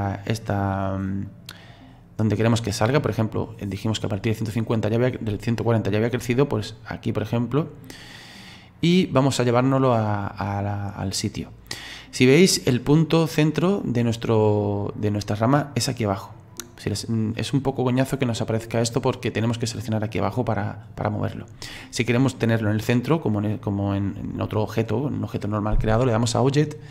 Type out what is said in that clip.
donde queremos que salga. Por ejemplo, dijimos que a partir de 150 del 140 ya había crecido, pues aquí, por ejemplo, y vamos a llevárnoslo al sitio. Si veis, el punto centro de nuestra rama es aquí abajo. Es un poco coñazo que nos aparezca esto porque tenemos que seleccionar aquí abajo para moverlo. Si queremos tenerlo en el centro, como en otro objeto, en un objeto normal creado, le damos a Object